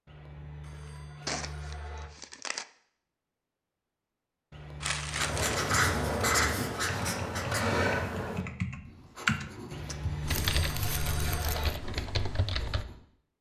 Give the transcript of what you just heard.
(no speech)